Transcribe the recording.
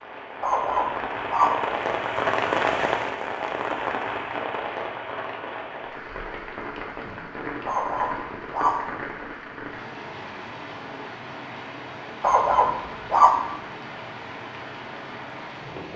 (no speech)